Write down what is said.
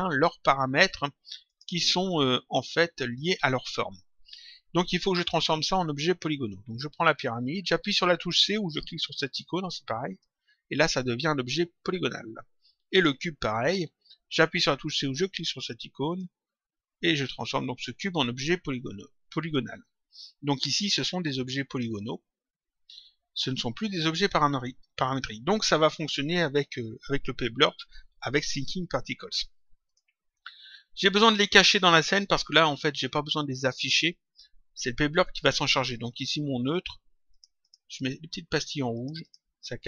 leurs paramètres qui sont en fait liés à leur forme. Donc il faut que je transforme ça en objets polygonaux. Donc je prends la pyramide, j'appuie sur la touche C ou je clique sur cette icône, c'est pareil. Et là ça devient un objet polygonal. Et le cube pareil, j'appuie sur la touche C ou je clique sur cette icône. Et je transforme donc ce cube en objet polygonal. Donc ici ce sont des objets polygonaux. Ce ne sont plus des objets paramétriques. Donc ça va fonctionner avec le PBLURP, avec Thinking Particles. J'ai besoin de les cacher dans la scène parce que là en fait j'ai pas besoin de les afficher. C'est le PBLURP qui va s'en charger. Donc ici mon neutre, je mets des petites pastilles en rouge, ça